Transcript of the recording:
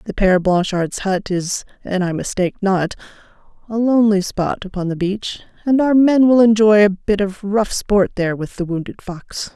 The Père Blanchard's hut is, and I mistake not, a lonely spot upon the beach, and our men will enjoy a bit of rough sport there with the wounded fox."